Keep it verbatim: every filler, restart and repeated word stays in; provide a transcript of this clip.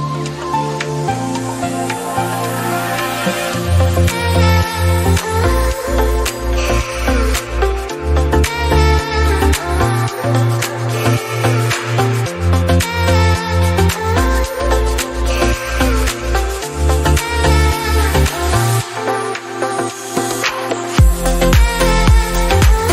(no speech)